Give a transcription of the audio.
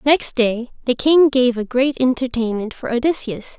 Next day, the king gave a great entertainment for Odysseus,